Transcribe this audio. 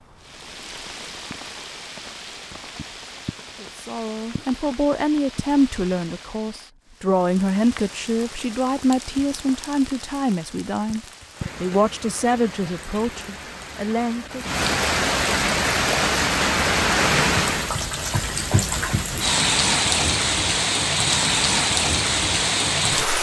With sorrow, and forbore any attempt to learn the cause. Drawing her handkerchief, she dried my tears from time to time as we dined. We watched the savages approaching. At length,